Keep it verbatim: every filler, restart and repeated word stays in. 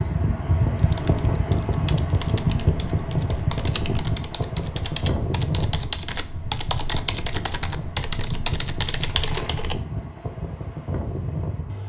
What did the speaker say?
(no speech)